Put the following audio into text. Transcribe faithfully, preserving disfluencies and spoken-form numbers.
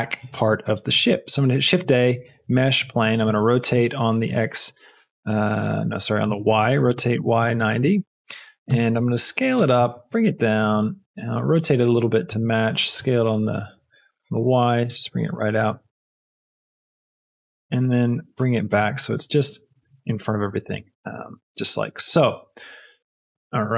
part of the ship. So I'm going to hit Shift A, mesh plane. I'm going to rotate on the X, uh, no, sorry, on the Y, rotate Y ninety. And I'm going to scale it up, bring it down, and I'll rotate it a little bit to match, scale it on the, the Y, just bring it right out. And then bring it back so it's just in front of everything, um, just like so. All right.